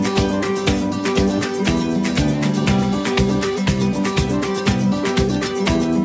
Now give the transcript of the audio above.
(no speech)